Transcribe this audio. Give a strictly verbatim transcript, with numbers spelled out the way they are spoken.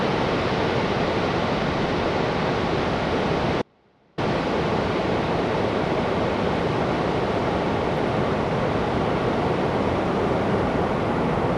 (no speech)